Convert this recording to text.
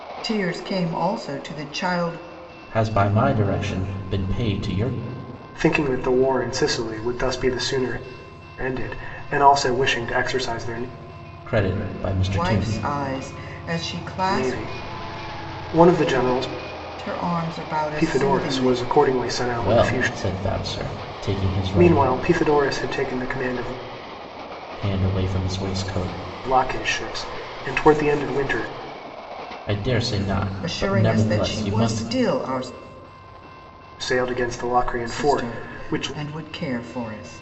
Tears came also to the child, has by my direction been paid to your... Thinking that the war in Sicily would thus be the sooner ended, and also wishing to exercise their... Credit by Mr. Wife's Toomey. Eyes as she clasped... Navy. One of the generals, her arms about Pythodorus, was accordingly sent out with a fusion. Said Vouser, taking his... Meanwhile, Pythodorus had taken the command of... Hand away from his waistcoat. Blockade ships, and toward the end of winter... I dare say not, assuring us that she was still our... sailed against the Locrian fort, which... and would care for us.